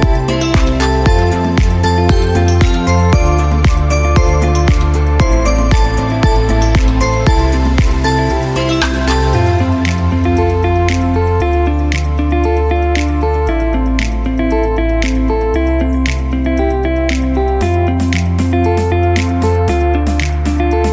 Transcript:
(no speech)